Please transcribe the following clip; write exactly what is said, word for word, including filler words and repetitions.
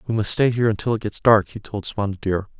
We must stay here until it gets dark, he told Swan the Deer.